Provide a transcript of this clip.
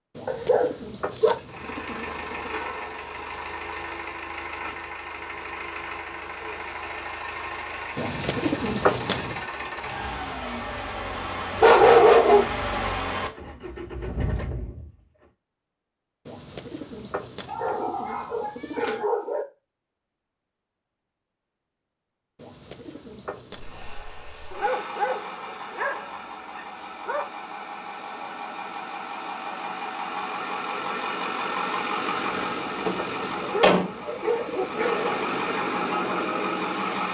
(no speech)